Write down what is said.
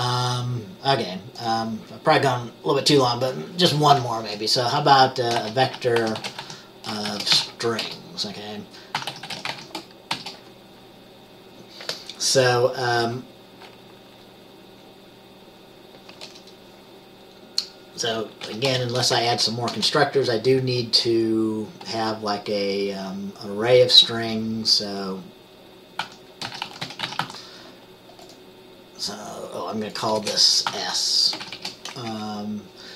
Okay, I've probably gone a little bit too long, but just one more maybe. So how about a vector of strings, okay? So, so again, unless I add some more constructors, I do need to have like a array of strings. So I'm going to call this S.